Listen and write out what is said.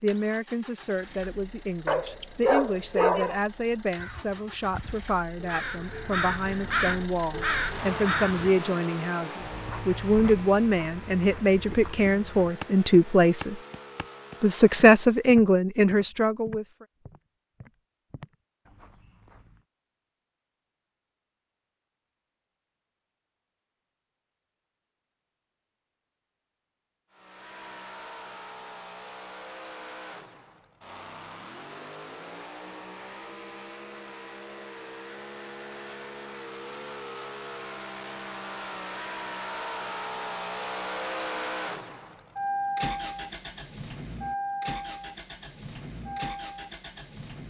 The Americans assert that it was the English. The English say that as they advanced, several shots were fired at them from behind a stone wall and from some of the adjoining houses, which wounded one man and hit Major Pitcairn's horse in 2 places. The success of England in her struggle with France.